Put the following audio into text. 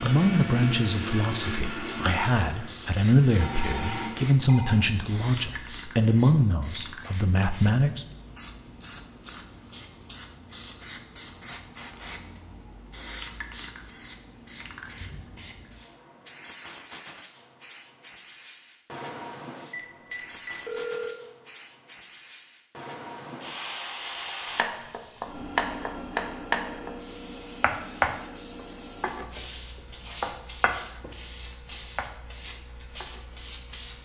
Among the branches of philosophy, I had, at an earlier period, given some attention to logic, and among those of the mathematics,